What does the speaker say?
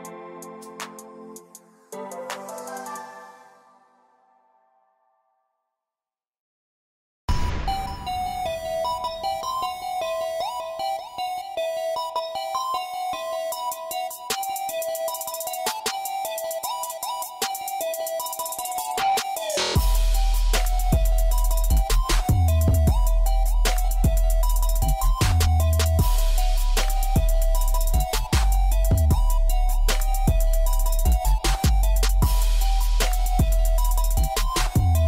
(no speech)